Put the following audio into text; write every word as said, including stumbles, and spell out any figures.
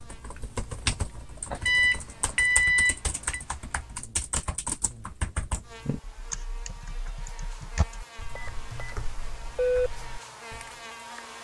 (no speech)